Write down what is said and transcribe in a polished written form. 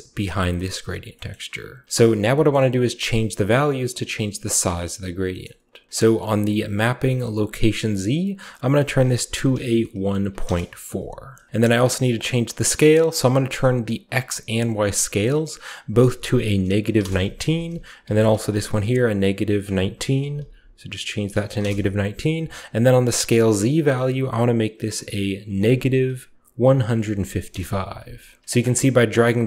behind this gradient texture. So now what I want to do is change the values to change the size of the gradient. So on the mapping location Z, I'm going to turn this to a 1.4. And then I also need to change the scale. So I'm going to turn the X and Y scales both to a -19. And then also this one here, a -19. So just change that to -19. And then on the scale Z value, I want to make this a -155. So you can see by dragging